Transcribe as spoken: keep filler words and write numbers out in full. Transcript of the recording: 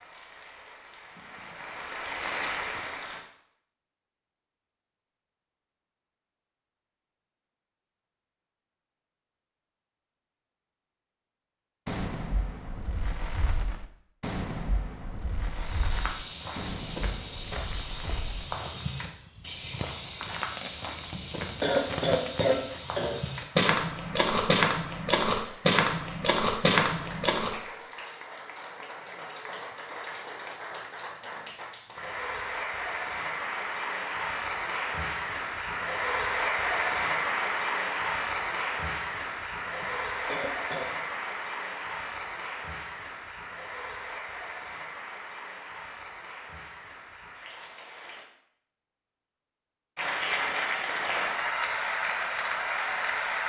(no speech)